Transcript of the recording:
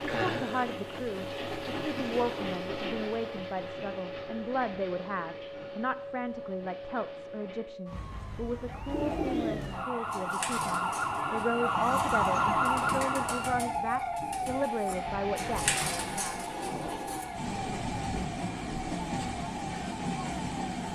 It broke the heart of the crew. The sleeping wolfmen had been awakened by the struggle, and blood they would have, and not frantically like Celts or Egyptians, but with the cool, humorous cruelty of the Teutons. They rose all together, and hanging Chilion over on his back, deliberated by what death they would have.